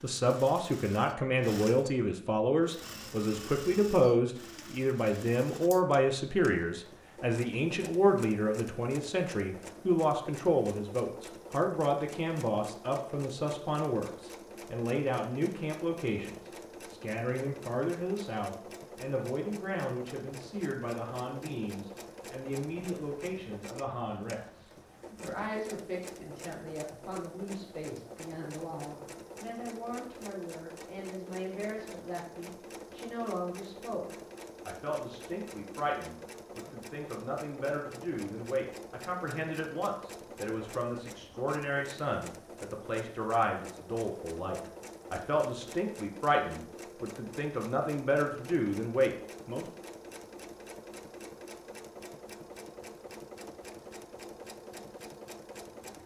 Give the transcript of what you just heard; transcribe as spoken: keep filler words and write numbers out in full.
The sub-boss who could not command the loyalty of his followers was as quickly deposed, either by them or by his superiors, as the ancient ward leader of the twentieth century who lost control of his votes. Hart brought the camp boss up from the Susquehanna Works and laid out new camp locations, scattering them farther to the south and avoiding ground which had been seared by the Han beams and the immediate locations of the Han wrecks. Their eyes were fixed intently upon the blue space beyond the wall, and as I warmed to my work, and as my embarrassment left me, she no longer spoke. I felt distinctly frightened, but could think of nothing better to do than wait. I comprehended at once that it was from this extraordinary sun that the place derived its doleful light. I felt distinctly frightened, but could think of nothing better to do than wait. Most